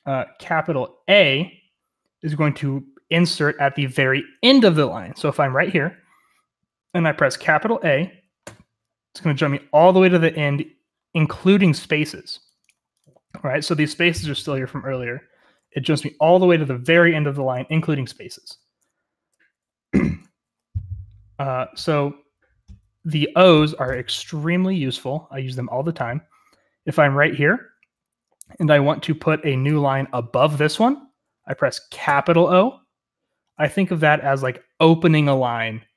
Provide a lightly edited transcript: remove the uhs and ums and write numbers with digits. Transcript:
capital A is going to insert at the very end of the line. So if I'm right here and I press capital A, it's going to jump me all the way to the end, including spaces. All right, so these spaces are still here from earlier. It jumps me all the way to the very end of the line, including spaces. So the O's are extremely useful. I use them all the time. If I'm right here and I want to put a new line above this one, I press capital O. I think of that as like opening a line